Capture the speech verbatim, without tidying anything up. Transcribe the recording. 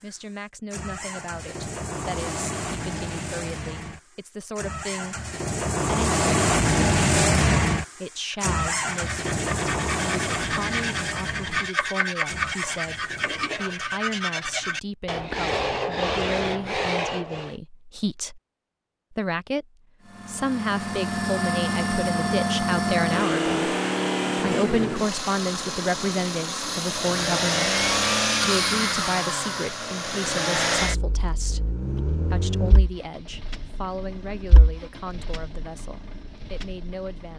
Mister Max knows nothing about it. That is, he continued hurriedly, it's the sort of thing... It shall, Miss Calmly an oft-repeated formula, he said. The entire mass should deepen in color, regularly and evenly. Heat. The racket? Some half-baked fulminate I put in the ditch out there an hour ago. I opened correspondence with the representatives of the foreign government. They agreed to buy the secret in case of a successful test. Touched only the edge, following regularly the contour of the vessel. It made no advance.